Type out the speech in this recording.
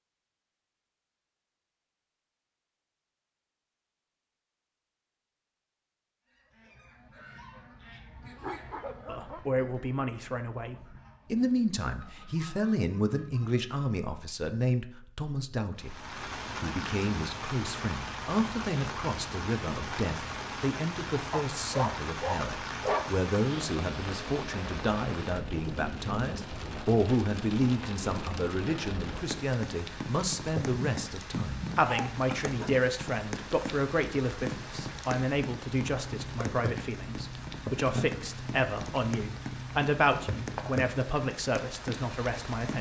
or it will be money thrown away. In the meantime, he fell in with an English army officer named Thomas Doughty, who became his close friend. After they had crossed the river of death, they entered the first circle of hell, where those who had the misfortune to die without being baptized, or who had believed in some other religion than Christianity, must spend the rest of time. Having, my truly dearest friend, got through a great deal of business, I am enabled to do justice to my private feelings, which are fixed ever on you, and about you, whenever the public service does not arrest my attention.